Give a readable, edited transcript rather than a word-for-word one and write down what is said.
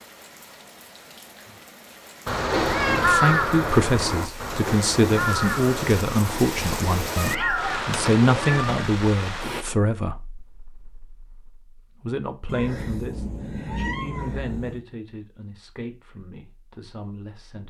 Frank professes to consider as an altogether unfortunate one, and say nothing about the word forever. Was it not plain from this that she even then meditated an escape from me to some less sensible